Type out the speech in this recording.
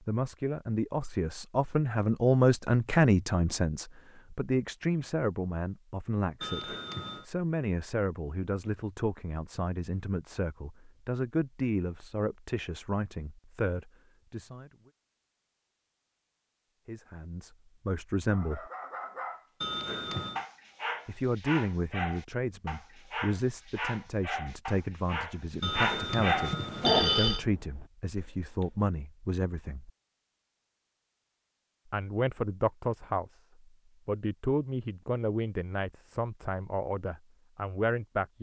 The muscular and the osseous often have an almost uncanny time sense, but the extreme cerebral man often lacks it. So many a cerebral who does little talking outside his intimate circle does a good deal of surreptitious writing. Third, decide which his hands most resemble. If you are dealing with him as a tradesman, resist the temptation to take advantage of his impracticality, and don't treat him as if you thought money was everything. And went for the doctor's house, but they told me he'd gone away in the night sometime or other and weren't back yet.